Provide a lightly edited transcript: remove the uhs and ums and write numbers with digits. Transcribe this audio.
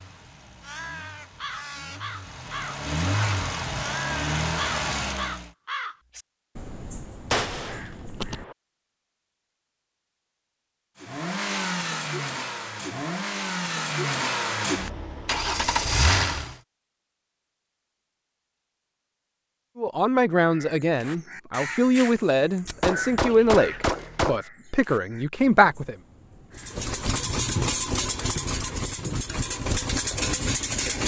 On my grounds again, I'll fill you with lead and sink you in the lake. But, Pickering, you came back with him.